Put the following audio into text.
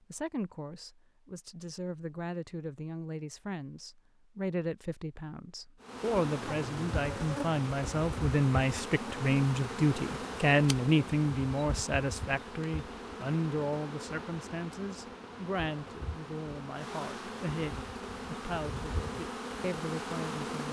The second course was to deserve the gratitude of the young lady's friends, rated at £50. For the present, I confine myself within my strict range of duty. Can anything be more satisfactory under all the circumstances? Granted with all my heart, the head, the pout of the feet, gave the required